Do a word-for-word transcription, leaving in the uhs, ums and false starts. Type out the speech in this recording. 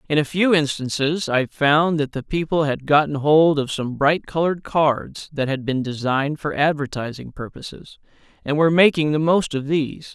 In a few instances, I found that the people had gotten hold of some bright-colored cards that had been designed for advertising purposes, and were making the most of these.